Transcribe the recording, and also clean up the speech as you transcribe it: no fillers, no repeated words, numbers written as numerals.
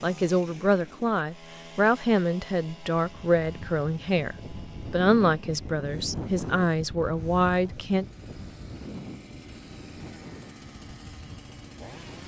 Like his older brother Clive, Ralph Hammond had dark red curling hair, but unlike his brother's, his eyes were a wide